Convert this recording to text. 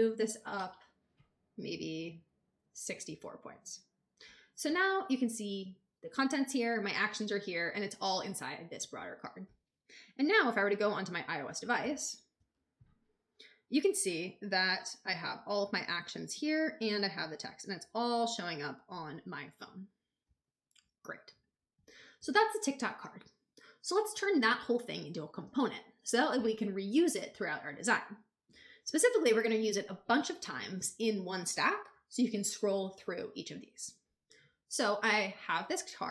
move this up maybe 64 points. So now you can see the contents here, my actions are here, and it's all inside this broader card. And now if I were to go onto my iOS device, you can see that I have all of my actions here and I have the text, and it's all showing up on my phone. Great. So that's the TikTok card. So let's turn that whole thing into a component so that we can reuse it throughout our design. Specifically, we're going to use it a bunch of times in one stack so you can scroll through each of these. So I have this card.